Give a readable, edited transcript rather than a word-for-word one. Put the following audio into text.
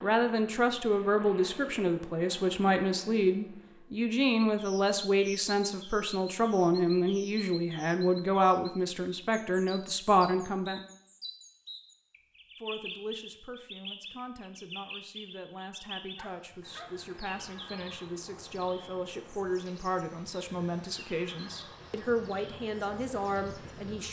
Rather than trust to a verbal description of the place, which might mislead, Eugene, with a less weighty sense of personal trouble on him than he usually had, would go out with Mr. Inspector, note the spot, and come back forth a delicious perfume. Its contents had not received that last happy touch which the surpassing finish of the 6 Jolly Fellowship Porters imparted on such momentous occasions. Her white hand on his arm, and he